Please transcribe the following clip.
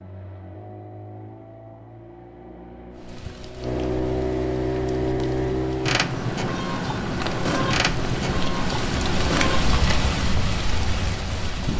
(no speech)